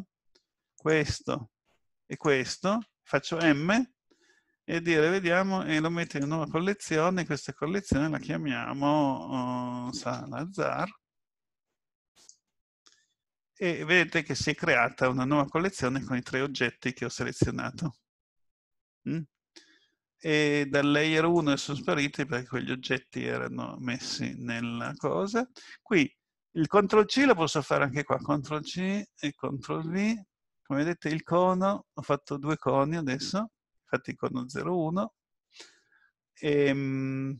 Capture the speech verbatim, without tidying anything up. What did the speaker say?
questo e questo, faccio M e dire, vediamo, e lo metto in una nuova collezione. Questa collezione la chiamiamo uh, Salazar. E vedete che si è creata una nuova collezione con i tre oggetti che ho selezionato. Mm? E dal layer uno sono spariti perché quegli oggetti erano messi nella cosa. Qui il control C lo posso fare anche qua, control C e control V. Come vedete il cono, ho fatto due coni adesso, infatti cono zero uno. E,